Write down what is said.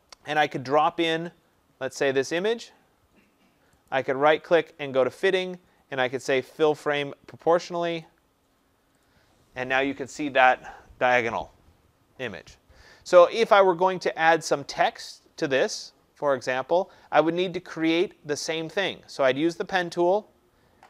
and I could drop in, let's say, this image. I could right click and go to fitting, and I could say fill frame proportionally, and now you can see that diagonal image. So if I were going to add some text to this, for example, I would need to create the same thing. So I'd use the pen tool,